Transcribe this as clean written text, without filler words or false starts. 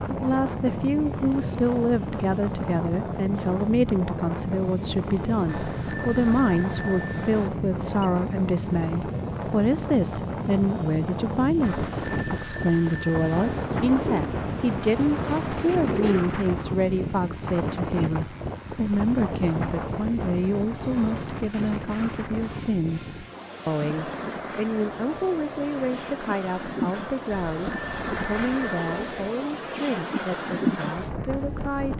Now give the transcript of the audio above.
At last the few who still lived gathered together and held a meeting to consider what should be done, for their minds were filled with sorrow and dismay. "What is this, and where did you find it?" exclaimed the jeweler. In fact, he didn't half hear the meaning things Reddy Fox said to him. "Remember, King, that one day you also must give an account of your sins." And when Uncle Wiggily raised the kite up off the ground, Tommie ran almost dreamed that was after the kite